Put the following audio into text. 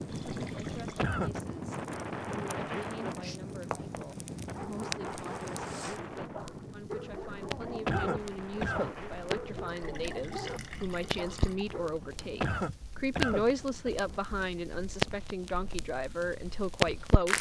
interesting cases who were entertained by a number of people, mostly populace, on which I find plenty of genuine amusement by electrifying the natives, whom I chance to meet or overtake. Creeping noiselessly up behind an unsuspecting donkey driver until quite close,